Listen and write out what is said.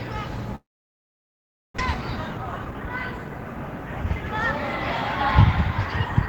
(no speech)